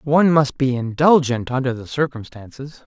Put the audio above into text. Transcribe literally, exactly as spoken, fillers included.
One must be indulgent under the circumstances.